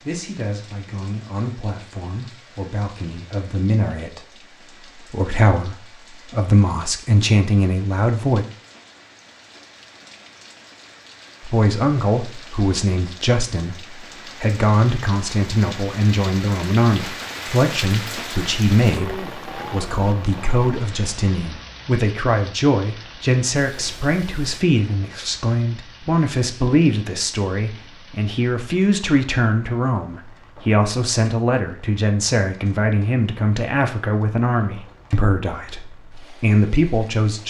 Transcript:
This he does by going on the platform or balcony of the minaret or tower of the mosque and chanting in a loud voice. Boy's uncle, who was named Justin, had gone to Constantinople and joined the Roman army. The collection, which he made, was called the Code of Justinian. With a cry of joy, Genseric sprang to his feet and exclaimed, Boniface believed this story, and he refused to return to Rome. He also sent a letter to Genseric inviting him to come to Africa with an army. Burr died, and the people chose